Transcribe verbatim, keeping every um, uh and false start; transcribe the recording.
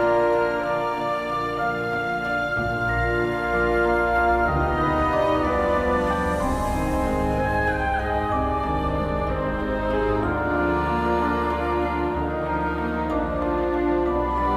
(no speech)